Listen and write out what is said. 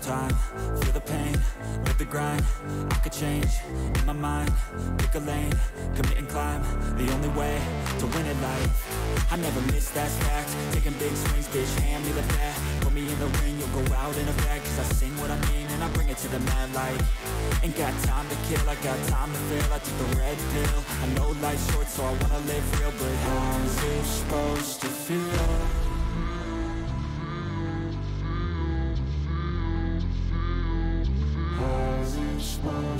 time, feel the pain, live the grind. I could change, in my mind, pick a lane, commit and climb. The only way to win at life, I never miss, that's fact. Taking big swings, bitch, hand me the bat. Put me in the ring, you'll go out in a bag. Cause I sing what I mean and I bring it to the mad light. Ain't got time to kill, I got time to feel. I took the red pill, I know life's short so I wanna live real. But how's it supposed to feel?